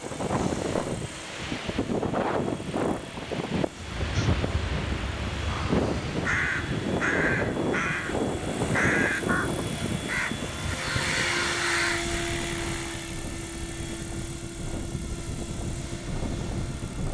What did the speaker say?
(no speech)